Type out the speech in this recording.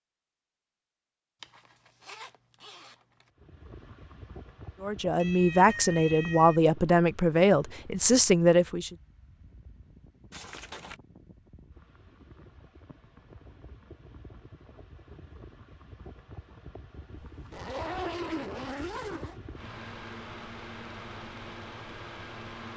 Georgia and me vaccinated while the epidemic prevailed, insisting that if we should